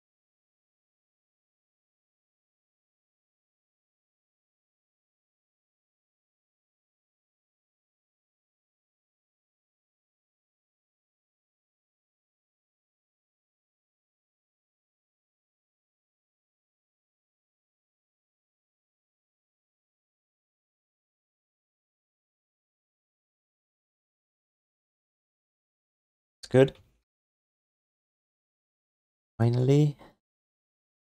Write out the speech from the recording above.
Good. Finally.